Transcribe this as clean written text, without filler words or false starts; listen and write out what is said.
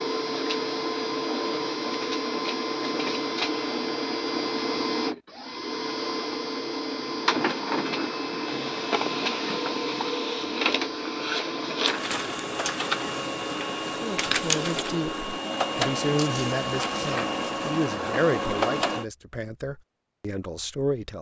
Pretty soon he met Mr. Panther. He was very polite to Mr. Panther. The storyteller.